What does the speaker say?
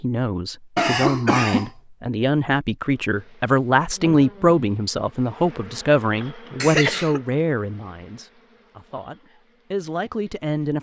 He knows his own mind, and the unhappy creature, everlastingly probing himself in the hope of discovering what is so rare in minds, a thought, is likely to end in a